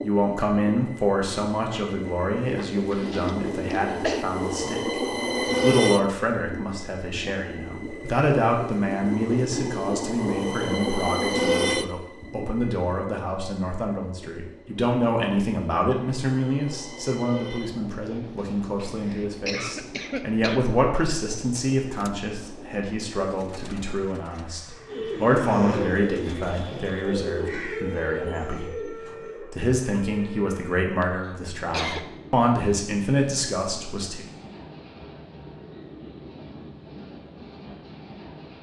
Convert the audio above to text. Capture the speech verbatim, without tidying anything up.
You won't come in for so much of the glory as you would have done if they hadn't found the stick. Little Lord Frederick must have his share, you know. Without a doubt, the man Mealyus had caused to be made for him a prerogative would open the door of the house in Northumberland Street. You don't know anything about it, Mister Mealyus? Said one of the policemen present, looking closely into his face. And yet with what persistency of conscience had he struggled to be true and honest. Lord Fawn was very dignified, very reserved, and very unhappy. To his thinking, he was the great martyr of this trial. Fawn, to his infinite disgust, was taken